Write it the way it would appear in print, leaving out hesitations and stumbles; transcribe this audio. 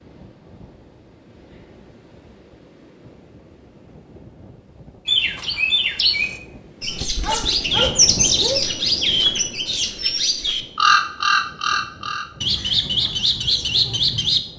(no speech)